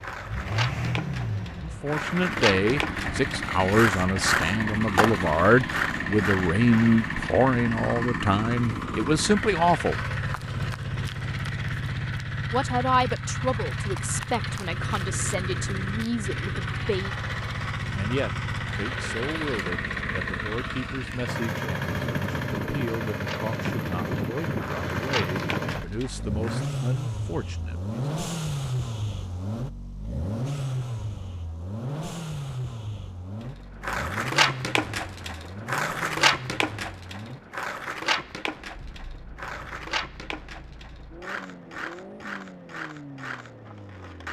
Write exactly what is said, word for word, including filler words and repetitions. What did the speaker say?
Unfortunate day, six hours on a stand on the boulevard with the rain pouring all the time. It was simply awful. What had I but trouble to expect when I condescended to reason with the baby? And yet, fate so willed it that the doorkeeper's message and the appeal that the cock should not loiter on the way produced the most unfortunate results.